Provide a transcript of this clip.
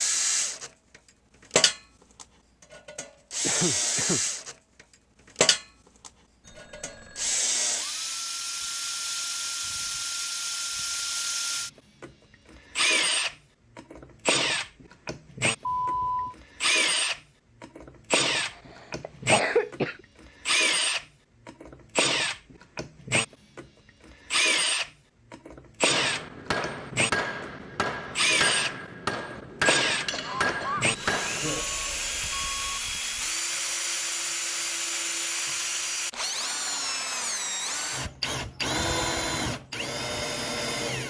(no speech)